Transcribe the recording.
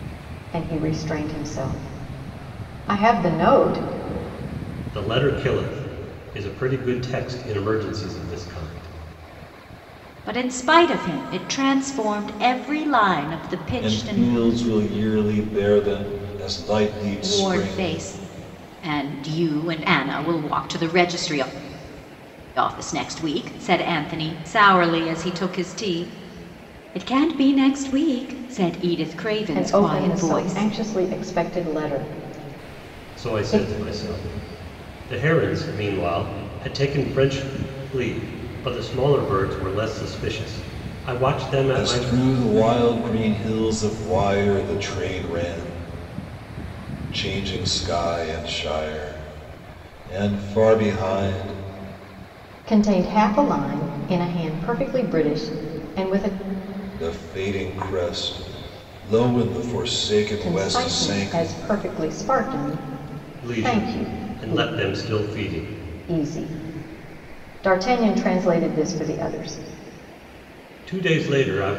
And he restrained himself. I have the note. The letter killeth is a pretty good text in emergencies of this kind. But in spite of him, it transformed every line of the pitched and fields will yearly bear them as light leaves spring. Ward face. And you and Anna will walk to the registry office next week, said Anthony sourly as he took his tea. It can't be next week, said Edith Craven's quiet voice. An anxiously expected letter. So I said to myself. The herons, meanwhile, had taken French leave, but the smaller birds were less suspicious. I watched them as through the wild green hills of wire the train ran, changing sky and shire, and far behind contained half a line in a hand perfectly British, and with the fading crest, low in the forsaken west sank as perfectly Spartan. Leisure, thank you. And let them still feeding. Easy. D'Artagnan translated this for the others. 2 days later,